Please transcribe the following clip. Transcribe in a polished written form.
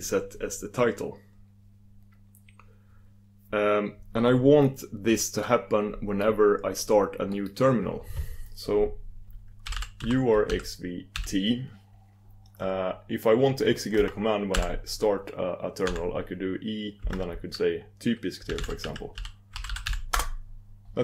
set as the title. And I want this to happen whenever I start a new terminal. So urxvt, if I want to execute a command when I start a terminal, I could do E and then I could say typisk here, for example.